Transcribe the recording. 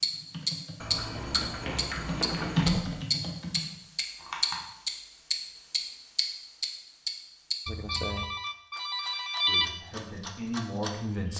What are you gonna say? Could have been any more convincing.